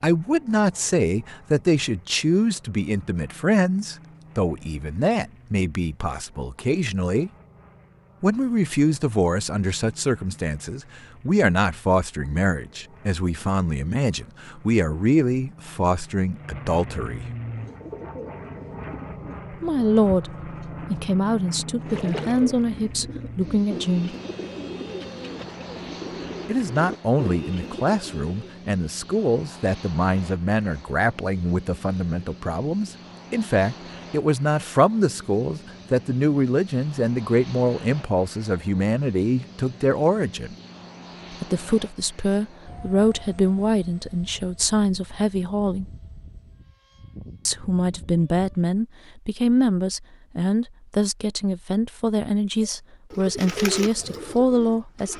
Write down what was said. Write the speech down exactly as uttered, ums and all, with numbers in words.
I would not say that they should choose to be intimate friends, though even that may be possible occasionally. When we refuse divorce under such circumstances, we are not fostering marriage, as we fondly imagine. We are really fostering adultery. My lord, I came out and stood with her hands on her hips, looking at June. It is not only in the classroom and the schools that the minds of men are grappling with the fundamental problems. In fact, it was not from the schools that the new religions and the great moral impulses of humanity took their origin. At the foot of the spur, the road had been widened and showed signs of heavy hauling. Who might have been bad men became members and, thus getting a vent for their energies, were as enthusiastic for the law as